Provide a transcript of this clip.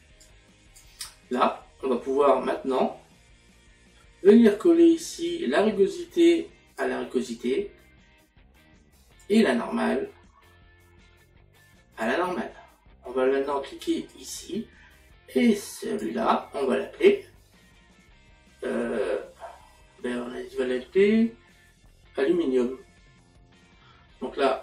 Là, on va pouvoir maintenant venir coller ici la rugosité à la rugosité et la normale à la normale. On va maintenant cliquer ici et celui-là, on va l'appeler aluminium. Donc là,